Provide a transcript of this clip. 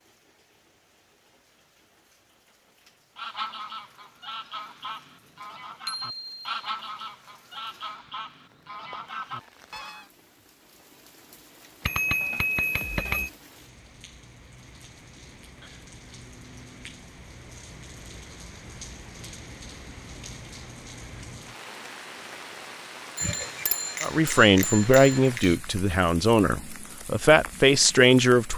Refrained from bragging of Duke to the hound's owner, a fat-faced stranger of